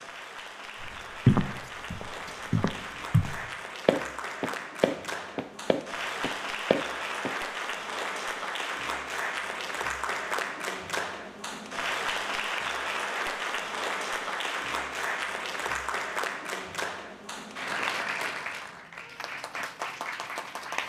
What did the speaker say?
(no speech)